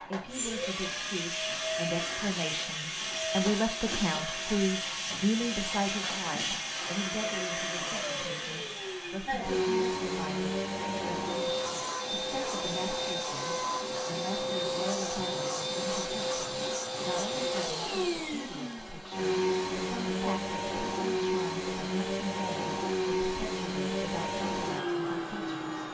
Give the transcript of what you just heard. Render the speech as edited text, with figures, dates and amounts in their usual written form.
If you were to give proof and explanation, and we left the Count, who, viewing the sight of life and endeavoring to resuscitate him, was to the success of the mass treatment, the master's royal attendants was going to help him, not only for the immediate picture, but the fact that she was charmed and much involved with perpetually about